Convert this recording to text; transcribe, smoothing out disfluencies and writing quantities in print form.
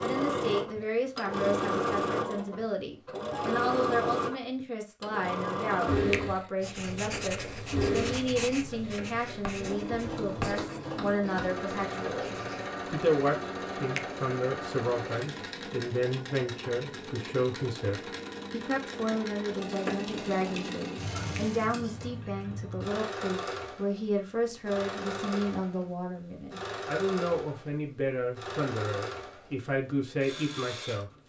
Within the state, the various members have a separate sensibility, and although their ultimate interests lie, no doubt, in the cooperation of justice, their immediate instinct and passion may lead them to oppress one another perpetually. Peter watched him hunger several times, and then ventured to show himself. He crept slowly under the gigantic dragon tree, and down the steep bank to the little creek where he had first heard the singing of the water midden. I don't know of any better thunderer, if I do say it myself,